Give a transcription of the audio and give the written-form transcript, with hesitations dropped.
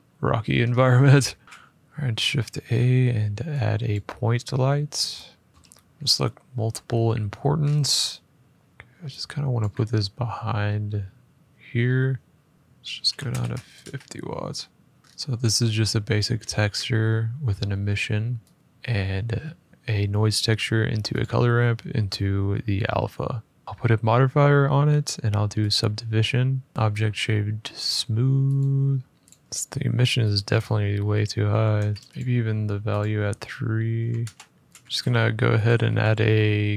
rocky environment. All right, shift A and add a point light. Select multiple importance. Okay, I just kind of want to put this behind here. Let's just go down to 50 watts. So this is just a basic texture with an emission and a noise texture into a color ramp into the alpha. I'll put a modifier on it and I'll do subdivision, object shaped smooth. The emission is definitely way too high. Maybe even the value at 3. Just gonna go ahead and add a